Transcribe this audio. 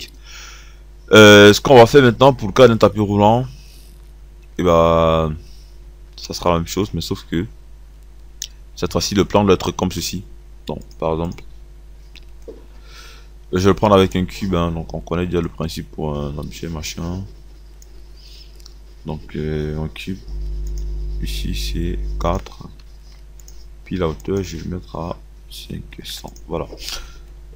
Ce qu'on va faire maintenant pour le cas d'un tapis roulant, et bah ça sera la même chose, mais sauf que cette fois-ci le plan doit être comme ceci. Donc par exemple, je vais le prendre avec un cube, hein, donc on connaît déjà le principe pour un objet machin. Donc un cube, ici c'est 4, puis la hauteur je vais le mettre à 500, voilà.